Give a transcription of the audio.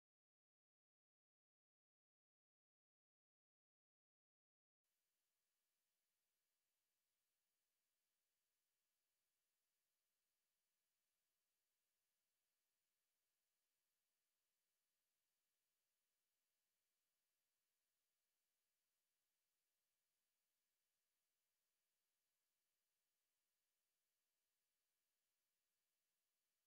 (no speech)